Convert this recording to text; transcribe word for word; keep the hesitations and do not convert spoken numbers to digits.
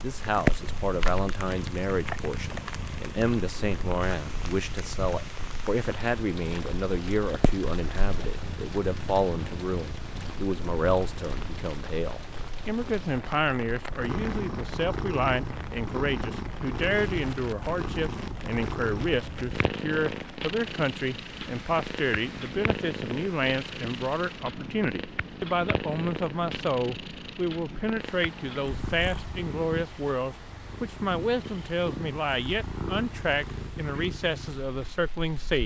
This house is part of Valentine's marriage portion, and M. de Saint Méran wished to sell it, for if it had remained another year or two uninhabited, it would have fallen to ruin. It was Morrel's turn to become pale. Immigrants and pioneers are usually the self-reliant and courageous who dare to endure hardships and incur risks to secure for their country and posterity the benefits of new lands and broader opportunity. By the omens of my soul, we will penetrate to those vast and glorious worlds which my wisdom tells me lie yet untracked in the recesses of the circling sea.